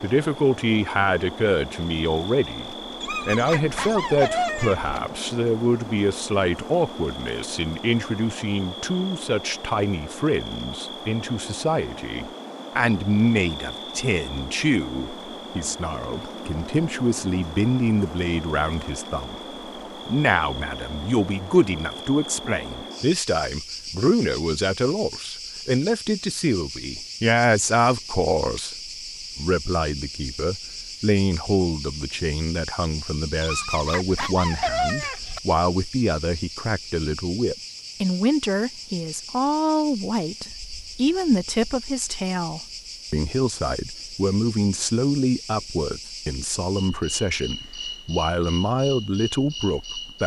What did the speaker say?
The difficulty had occurred to me already, and I had felt that perhaps there would be a slight awkwardness in introducing two such tiny friends into society. And made of tin, too, he snarled, contemptuously bending the blade round his thumb. Now, madam, you'll be good enough to explain. This time, Bruno was at a loss, and left it to Sylvie. Yes, of course, replied the keeper, laying hold of the chain that hung from the bear's collar with one hand, while with the other he cracked a little whip. In winter, he is all white, even the tip of his tail. The hillside were moving slowly upward in solemn procession, while a mild little brook